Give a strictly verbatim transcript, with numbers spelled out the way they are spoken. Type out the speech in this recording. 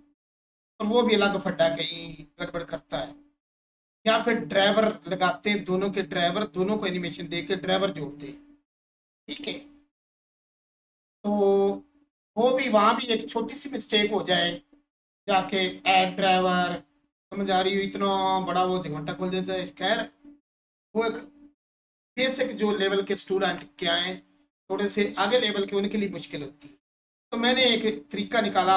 और वो भी अलग फड्डा कहीं गड़बड़ करता है। या फिर ड्राइवर लगाते हैं, दोनों के ड्राइवर दोनों को एनिमेशन दे के ड्राइवर जोड़ते हैं, ठीक है। तो वो भी वहाँ भी एक छोटी सी मिस्टेक हो जाए जाके ऐड ड्राइवर समझ आ रही हो, इतना बड़ा वो झगमटा खोल देता है। खैर वो एक बेसिक जो लेवल के स्टूडेंट क्या हैं, थोड़े से आगे लेवल के, उनके लिए मुश्किल होती है। तो मैंने एक तरीका निकाला